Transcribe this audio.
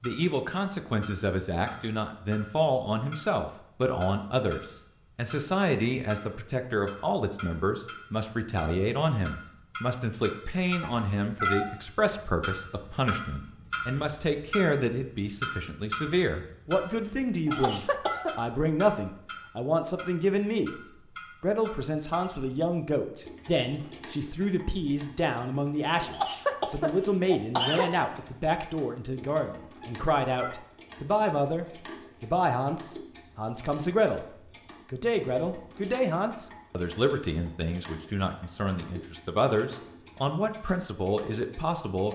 The evil consequences of his acts do not then fall on himself, but on others. And society, as the protector of all its members, must retaliate on him, must inflict pain on him for the express purpose of punishment, and must take care that it be sufficiently severe. What good thing do you bring? I bring nothing. I want something given me. Gretel presents Hans with a young goat. Then she threw the peas down among the ashes, but the little maiden ran out at the back door into the garden and cried out, "Goodbye, mother. Goodbye, Hans. Hans comes to Gretel. Good day, Gretel. Good day, Hans." Others' liberty in things which do not concern the interest of others. On what principle is it possible